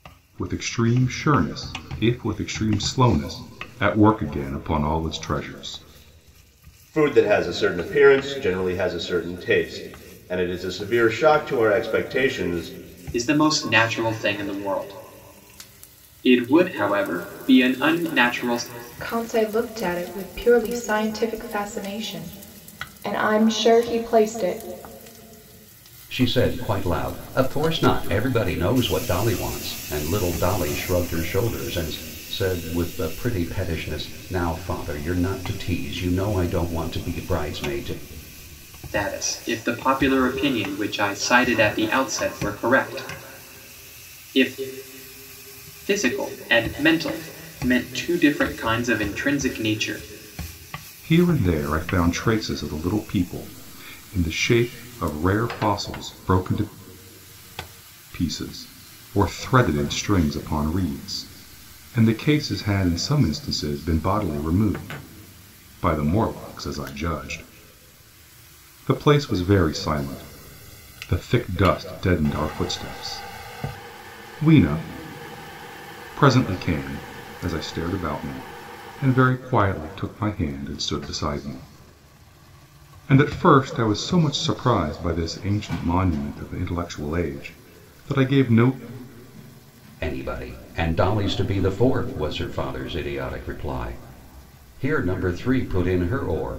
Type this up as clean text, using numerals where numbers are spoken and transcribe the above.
with extreme sureness, if with extreme slowness, at work again upon all its treasures. Food that has a certain appearance generally has a certain taste, and it is a severe shock to our expectations, is the most natural thing in the world. It would, however, be an unnatural... Conseil looked at it with purely scientific fascination, and I'm sure he placed it. She said quite loud, "Of course not. Everybody knows what Dolly wants." And little Dolly shrugged her shoulders and said with a pretty pettishness, "Now, Father, you're not to tease. You know I don't want to be a bridesmaid." That is, if the popular opinion which I cited at the outset were correct. If physical and mental meant two different kinds of intrinsic nature. Here and there I found traces of the little people in the shape of rare fossils broken to pieces or threaded in strings upon reeds, and the cases had in some instances been bodily removed, by the Morlocks as I judged. The place was very silent. The thick dust deadened our footsteps. Weena presently came, as I stared about me, and very quietly took my hand and stood beside me. And at first I was so much surprised by this ancient monument of the intellectual age that I gave no... Anybody, and Dolly's to be the fourth, was her father's idiotic reply. Here number 3 put in her oar,